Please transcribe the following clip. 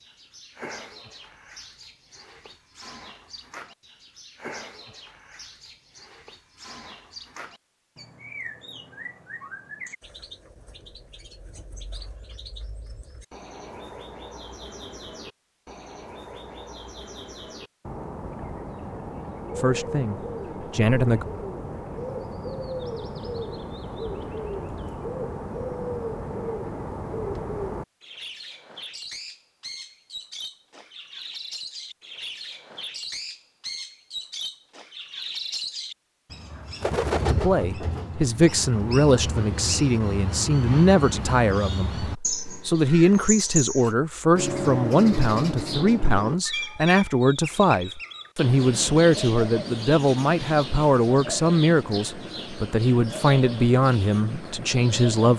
First thing, Janet and the... play, his vixen relished them exceedingly and seemed never to tire of them, so that he increased his order first from 1 pound to 3 pounds, and afterward to 5. And he would swear to her that the devil might have power to work some miracles, but that he would find it beyond him to change his love